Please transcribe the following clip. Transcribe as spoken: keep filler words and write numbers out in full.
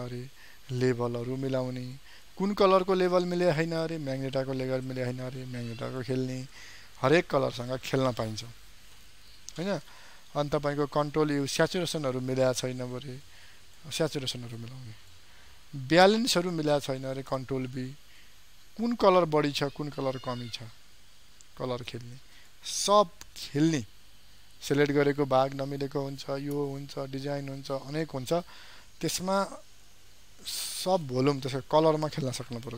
अरे लेभलहरु मिलाउने कुन कलरको लेभल मिले हैन अरे म्याग्नेटाको लेभल मिले हैन अरे म्याग्नेटाको खेल्ने हरेक कलरसँग खेल्न पाइन्छ हैन अनि तपाईको कन्ट्रोल यु स्याचुरेसनहरु मिलेको छैन बरे स्याचुरेसनहरु मिलाउने ब्यालेन्सहरु मिलेको छैन अरे कन्ट्रोल बी कुन कलर बढी छ कुन कलर कमी छ कलर खेल्ने सब खेल्ने सिलेक्ट गरेको भाग नमिलेको हुन्छ यो हुन्छ डिजाइन हुन्छ अनेक हुन्छ त्यसमा सब भोल्युम त्यसको कलरमा खेल्न सक्नु पर्यो